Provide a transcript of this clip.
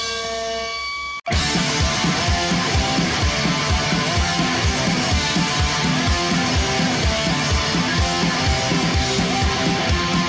(no speech)